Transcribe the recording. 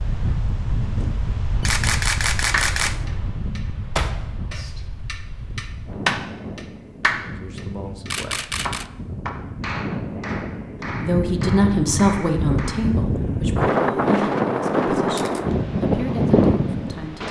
Though he did not himself wait on the table, which probably